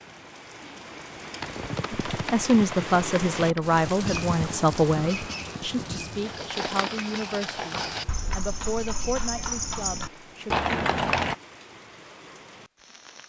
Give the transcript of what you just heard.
As soon as the fuss of his late arrival had worn itself away, she was to speak at Chicago University, and before the fortnightly club should